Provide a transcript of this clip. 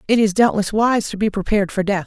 It is doubtless wise to be prepared for death.